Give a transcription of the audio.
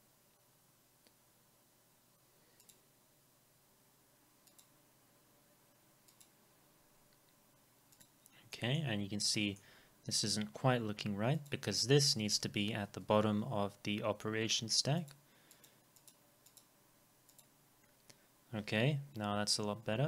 Okay, and you can see this isn't quite looking right because this needs to be at the bottom of the operation stack. Okay, now that's a lot better.